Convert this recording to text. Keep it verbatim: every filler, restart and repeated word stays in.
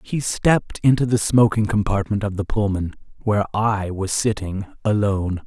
He stepped into the smoking compartment of the Pullman, where I was sitting alone.